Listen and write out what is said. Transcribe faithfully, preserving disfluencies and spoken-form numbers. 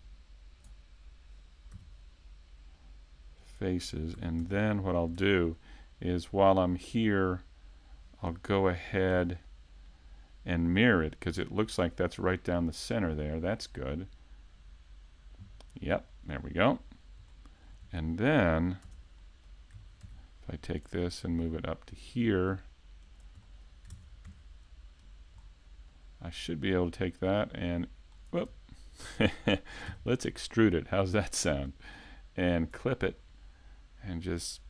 faces, and then what I'll do is while I'm here I'll go ahead and mirror it, because it looks like that's right down the center there. That's good. Yep, there we go. And then if I take this and move it up to here, I should be able to take that and whoop, let's extrude it. How's that sound? And clip it and just